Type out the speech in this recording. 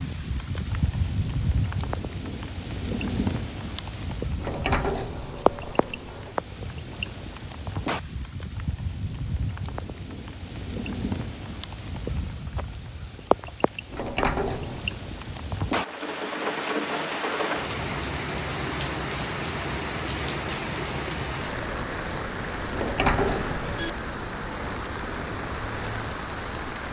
(no speech)